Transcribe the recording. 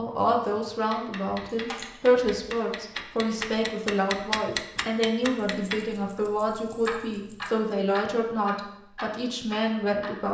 all those round about him heard his words, for he spake with a loud voice, and they knew what the bidding of the lord Duke would be, so they loitered not, but each man went about